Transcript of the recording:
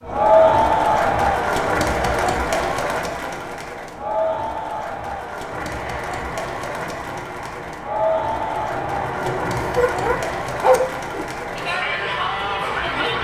(no speech)